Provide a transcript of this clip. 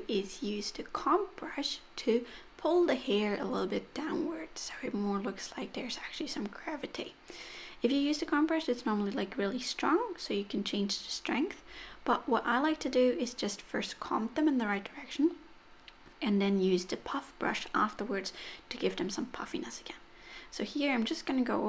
is use the comb brush to pull the hair a little bit downward, so it more looks like there's actually some gravity. If you use the comb brush, it's normally like really strong, so you can change the strength. But what I like to do is just first comb them in the right direction and then use the puff brush afterwards to give them some puffiness again. So here I'm just going to go